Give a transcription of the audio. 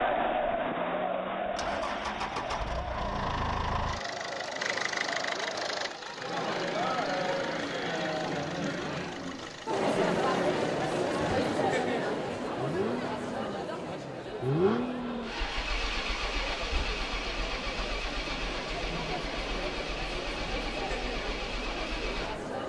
(no speech)